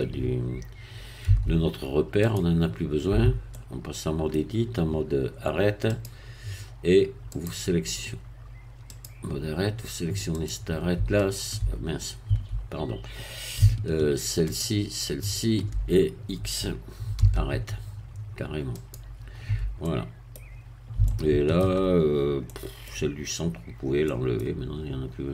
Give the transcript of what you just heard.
de notre repère, on n'en a plus besoin. On passe en mode edit, en mode arrête, et vous sélectionnez mode arrête, vous sélectionnez cette arrête là, mince, pardon, celle-ci et X, arrête, carrément. Voilà. Et là, celle du centre, vous pouvez l'enlever, maintenant il n'y en a plus besoin.